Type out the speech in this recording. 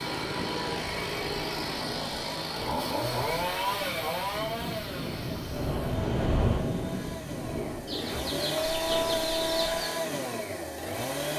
(no speech)